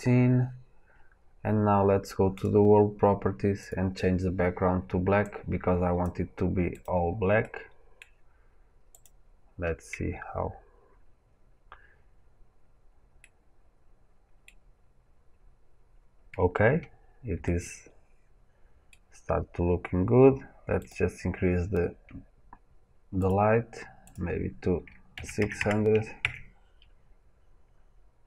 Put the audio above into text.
15. And now let's go to the world properties and change the background to black, because I want it to be all black. Let's see how. Okay, it is start to looking good. Let's just increase the light, maybe to 600.